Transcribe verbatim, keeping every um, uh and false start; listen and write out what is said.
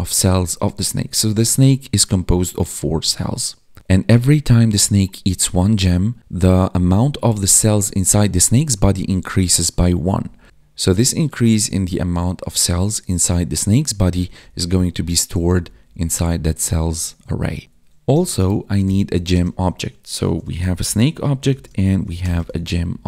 of cells of the snake. So the snake is composed of four cells. And every time the snake eats one gem, the amount of the cells inside the snake's body increases by one. So this increase in the amount of cells inside the snake's body is going to be stored inside that cells array. Also, I need a gem object. So we have a snake object and we have a gem